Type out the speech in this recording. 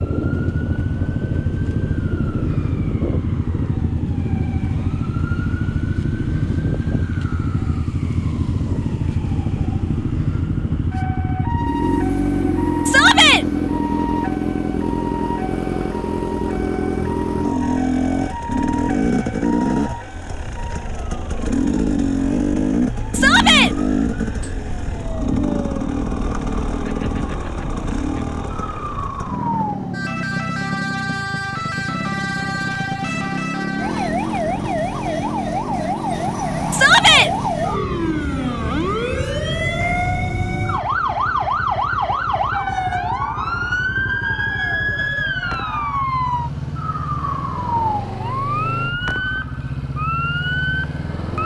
(no speech)